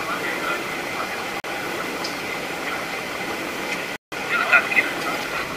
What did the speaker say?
(no speech)